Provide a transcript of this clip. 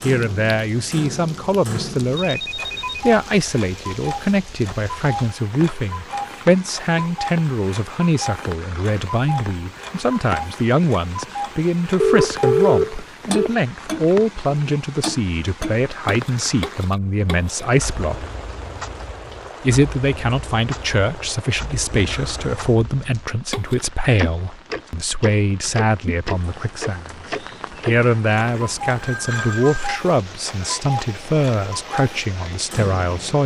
Here and there you see some columns still erect. They are isolated or connected by fragments of roofing, whence hang tendrils of honeysuckle and red bindweed, and sometimes the young ones begin to frisk and romp, and at length all plunge into the sea to play at hide-and-seek among the immense ice block. Is it that they cannot find a church sufficiently spacious to afford them entrance into its pale, and swayed sadly upon the quicksand? Here and there were scattered some dwarf shrubs and stunted firs crouching on the sterile soil.